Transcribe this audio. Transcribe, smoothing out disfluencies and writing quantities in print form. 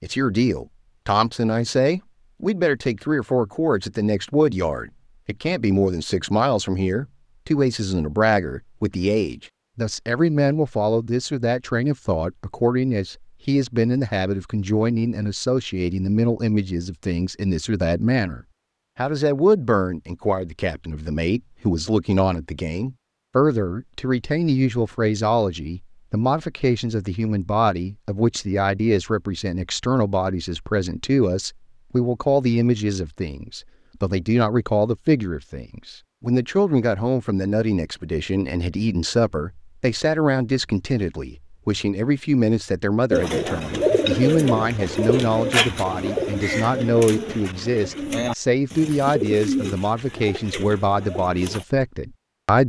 It's your deal. Thompson, I say, we'd better take 3 or 4 quarts at the next wood yard. It can't be more than 6 miles from here. 2 aces and a bragger, with the age. Thus every man will follow this or that train of thought according as he has been in the habit of conjoining and associating the mental images of things in this or that manner. "How does that wood burn?" inquired the captain of the mate, who was looking on at the game. Further, to retain the usual phraseology, the modifications of the human body, of which the ideas represent external bodies as present to us, we will call the images of things, though they do not recall the figure of things. When the children got home from the nutting expedition and had eaten supper, they sat around discontentedly, wishing every few minutes that their mother had returned. The human mind has no knowledge of the body and does not know it to exist save through the ideas of the modifications whereby the body is affected.